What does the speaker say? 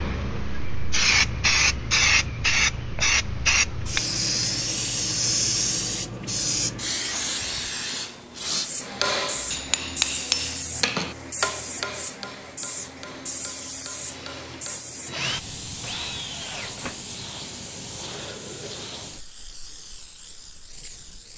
(no speech)